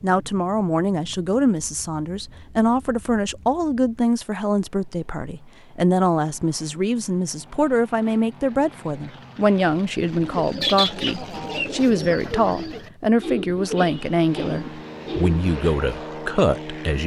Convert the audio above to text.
Now tomorrow morning I shall go to Mrs. Saunders and offer to furnish all the good things for Helen's birthday party, and then I'll ask Mrs. Reeves and Mrs. Porter if I may make their bread for them." When young, she had been called gawky. She was very tall, and her figure was lank and angular. "When you go to cut, as